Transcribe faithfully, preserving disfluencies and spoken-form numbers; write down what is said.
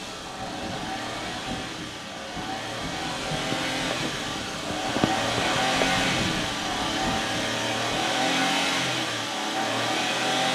(no speech)